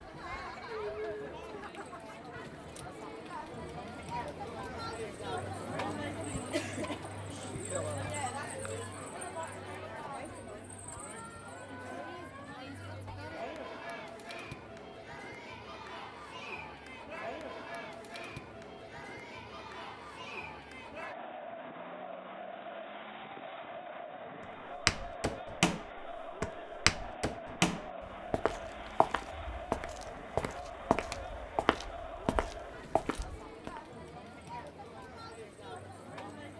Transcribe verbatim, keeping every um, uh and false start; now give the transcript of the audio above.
(no speech)